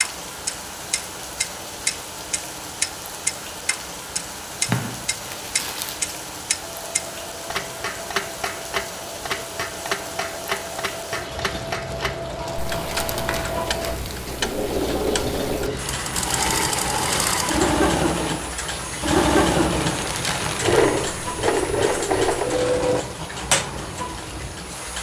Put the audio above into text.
(no speech)